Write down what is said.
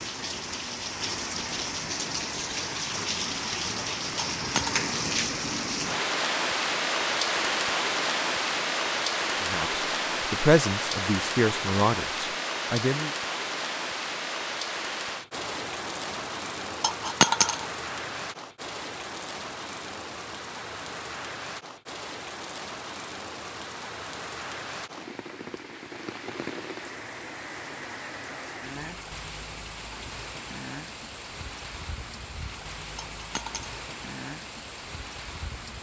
Perhaps the presence of these fierce marauders